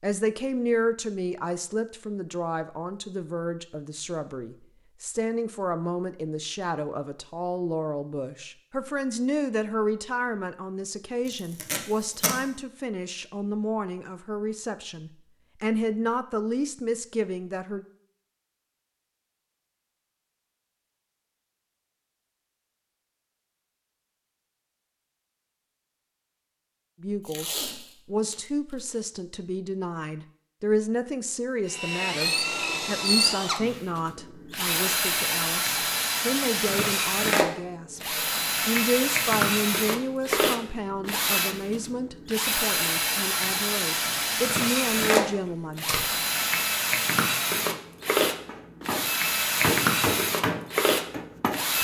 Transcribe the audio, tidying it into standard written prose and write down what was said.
As they came nearer to me, I slipped from the drive onto the verge of the shrubbery, standing for a moment in the shadow of a tall laurel bush. Her friends knew that her retirement on this occasion was timed to finish on the morning of her reception, and had not the least misgiving that her bugles was too persistent to be denied. "There is nothing serious the matter. At least I think not," I whispered to Alice. Then they gave an audible gasp, induced by an ingenuous compound of amazement, disappointment, and admiration. "It's men, you're gentlemen."